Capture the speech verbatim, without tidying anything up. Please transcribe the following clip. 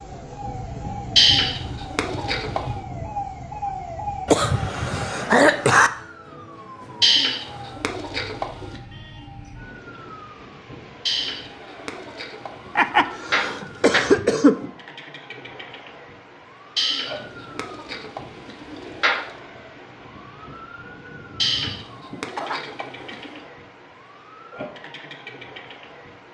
(no speech)